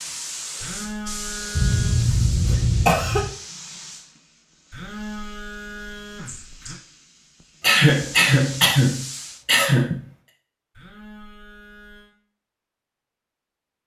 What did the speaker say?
(no speech)